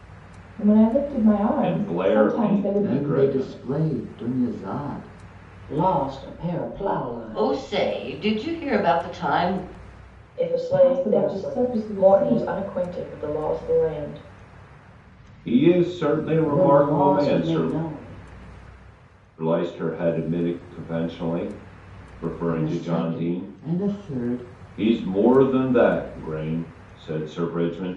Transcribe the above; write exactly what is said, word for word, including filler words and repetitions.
And when I lifted my arms, sometimes they would be they displayed Dunyazad. Lost a pair of plow lines. Oh, say, did you hear about the time? If a slave never slept, Morton was unacquainted with the laws of the land. He is certainly a remarkable man, sir. Leicester had admitted conventionally, referring to John Dean. And a third. He's more than that, Grain, said Sir Bridgman.